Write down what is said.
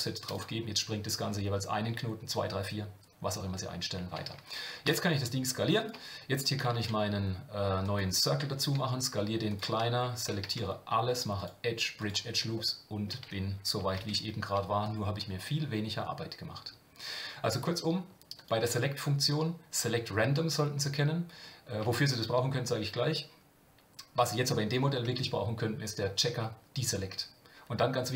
drauf geben. Jetzt springt das Ganze jeweils einen Knoten, 2, 3, 4, was auch immer Sie einstellen, weiter. Jetzt kann ich das Ding skalieren. Jetzt hier kann ich meinen neuen Circle dazu machen, skaliere den kleiner, selektiere alles, mache Edge, Bridge, Edge Loops und bin so weit, wie ich eben gerade war, nur habe ich mir viel weniger Arbeit gemacht. Also kurzum, bei der Select-Funktion, Select Random sollten Sie kennen. Wofür Sie das brauchen können, sage ich gleich. Was Sie jetzt aber in dem Modell wirklich brauchen könnten, ist der Checker Deselect. Und dann ganz wichtig,